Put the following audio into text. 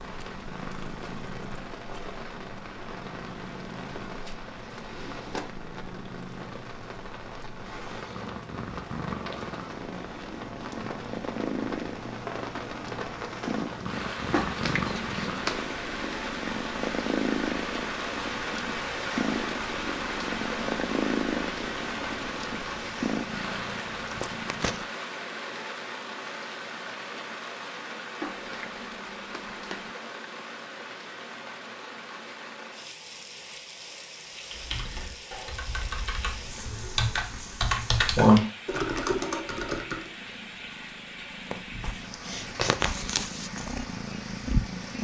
One.